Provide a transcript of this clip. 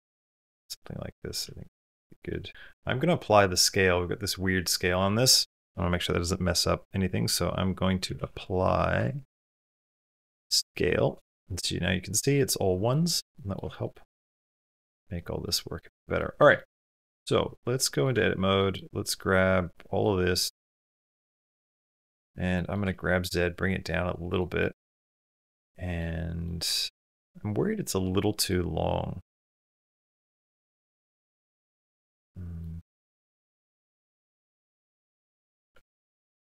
Something like this, I think would be good. I'm going to apply the scale. We've got this weird scale on this. I want to make sure that doesn't mess up anything. So I'm going to apply scale. And so now you can see it's all ones, and that will help make all this work better. All right, so let's go into edit mode. Let's grab all of this. And I'm going to grab Z, bring it down a little bit. And I'm worried it's a little too long.